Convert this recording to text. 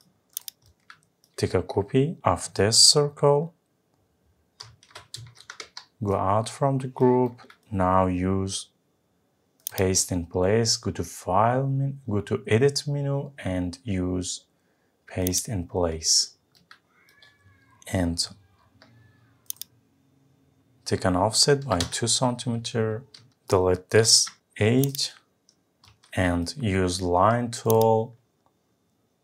take a copy of this circle, go out from the group, now use paste in place, go to file, go to edit menu and use paste in place. And take an offset by 2 cm, delete this edge and use line tool,